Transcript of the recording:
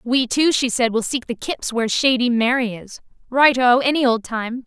We too, she said, will seek the Kips where Shady Mary is. Righto, any old time.